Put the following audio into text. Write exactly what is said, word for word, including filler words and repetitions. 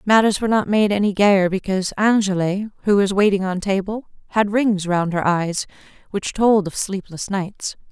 Matters were not made any gayer because Angele, who was waiting on table, had rings round her eyes, which told of sleepless nights.